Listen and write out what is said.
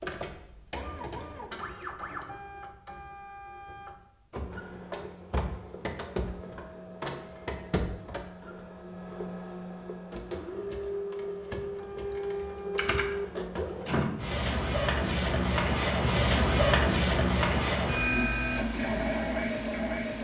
(no speech)